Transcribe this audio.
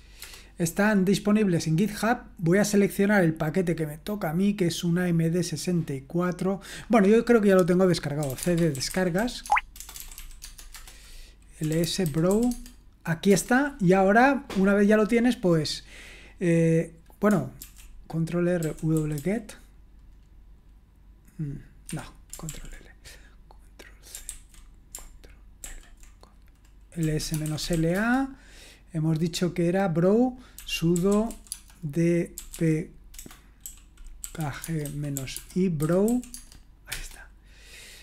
Están disponibles en GitHub. Voy a seleccionar el paquete que me toca a mí, que es una MD64. Bueno, yo creo que ya lo tengo descargado. CD descargas. LS Bro. Aquí está. Y ahora, una vez ya lo tienes, pues... bueno, control R, wget. No, control L. Control C. Control L. ls-la. Hemos dicho que era bro sudo dpkg-i bro. Ahí está.